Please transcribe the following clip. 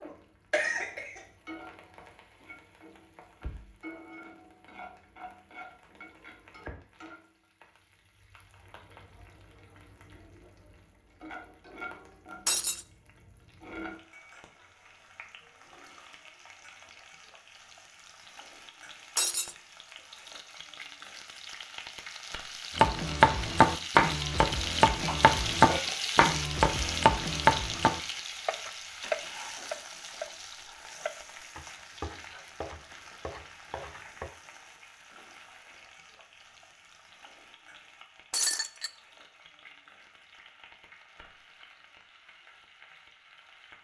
(no speech)